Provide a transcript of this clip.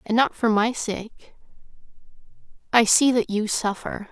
and not for my sake. I see that you suffer,